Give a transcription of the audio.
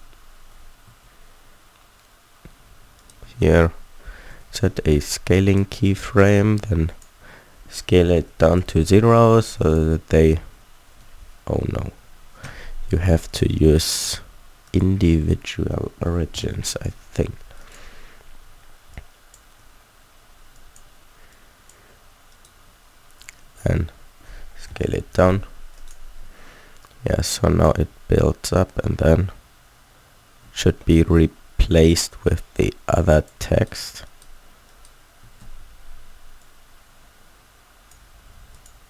Here, set a scaling keyframe, then scale it down to 0 so that they, oh no, you have to use individual origins, I think. And scale it down. Yeah, so now it builds up and then should be replaced with the other text.